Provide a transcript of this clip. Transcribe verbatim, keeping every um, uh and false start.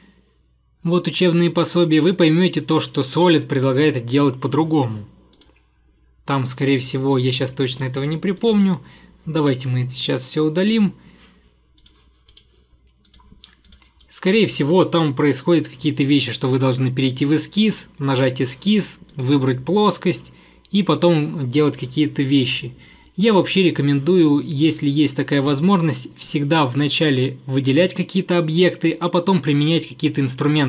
вот учебные пособия, вы поймете то, что Solid предлагает делать по-другому. Там, скорее всего, я сейчас точно этого не припомню. Давайте мы это сейчас все удалим. Скорее всего, там происходят какие-то вещи, что вы должны перейти в эскиз, нажать эскиз, выбрать плоскость и потом делать какие-то вещи. Я вообще рекомендую, если есть такая возможность, всегда вначале выделять какие-то объекты, а потом применять какие-то инструменты.